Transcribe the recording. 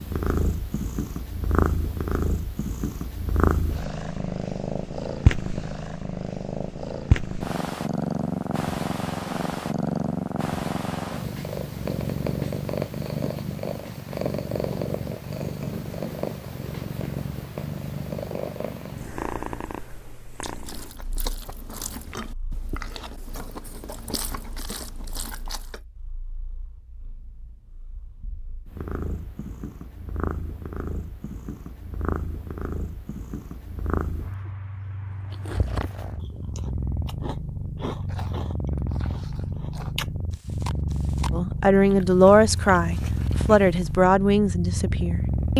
Uttering a dolorous cry, fluttered his broad wings and disappeared.